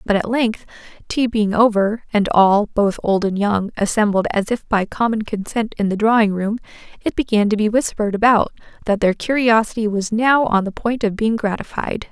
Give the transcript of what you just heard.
But at length, tea being over, and all, both old and young, assembled as if by common consent in the drawing-room, it began to be whispered about that their curiosity was now on the point of being gratified.